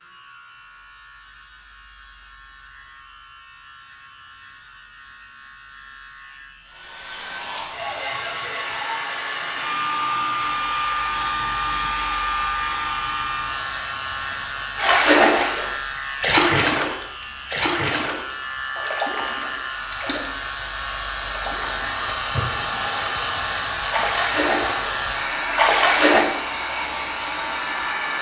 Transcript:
(no speech)